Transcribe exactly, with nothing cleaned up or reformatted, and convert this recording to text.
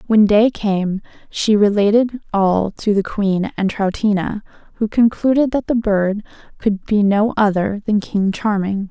When day came, she related all to the queen and Troutina, who concluded that the bird could be no other than King Charming.